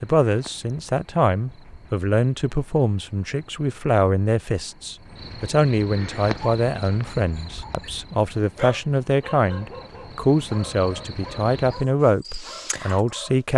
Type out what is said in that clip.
The brothers, since that time, have learned to perform some tricks with flour in their fists, but only when tied by their own friends. Perhaps, after the fashion of their kind, cause themselves to be tied up in a rope, an old sea